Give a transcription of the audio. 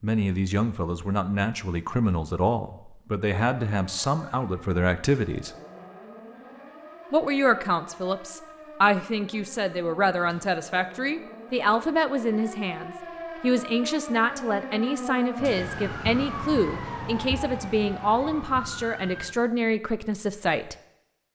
Many of these young fellows were not naturally criminals at all, but they had to have some outlet for their activities. What were your accounts, Phillips? I think you said they were rather unsatisfactory. The alphabet was in his hands. He was anxious not to let any sign of his give any clue in case of its being all imposture and extraordinary quickness of sight.